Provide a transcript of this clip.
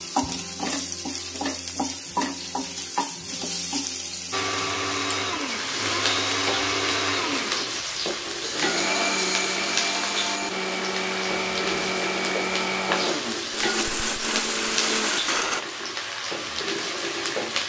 (no speech)